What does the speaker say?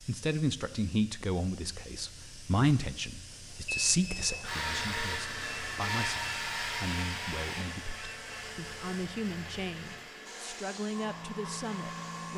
Instead of instructing he to go on with his case, my intention is to seek this explanation personally, by myself, and in where it may be put. If I'm a human chain, struggling up to the summit,